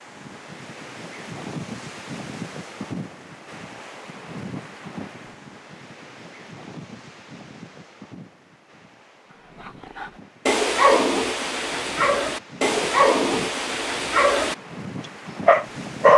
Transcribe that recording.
(no speech)